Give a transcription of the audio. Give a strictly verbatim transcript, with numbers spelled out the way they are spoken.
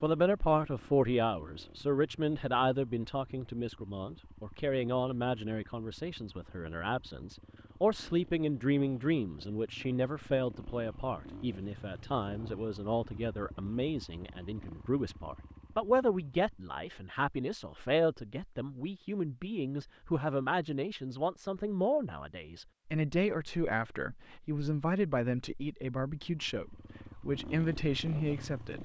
For the better part of forty hours, Sir Richmond had either been talking to Miss Grammont, or carrying on imaginary conversations with her in her absence, or sleeping and dreaming dreams in which she never failed to play a part, even if at times it was an altogether amazing and incongruous part. But whether we get life and happiness or fail to get them, we human beings who have imaginations want something more nowadays. And a day or two after, he was invited by them to eat a barbecued shoat, which invitation he accepted.